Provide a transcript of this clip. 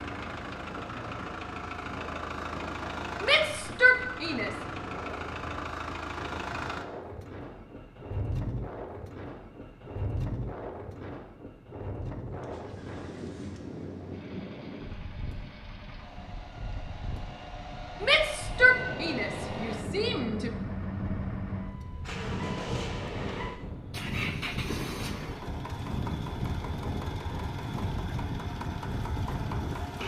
Mr. Penis. Mr. Penis, you seem to...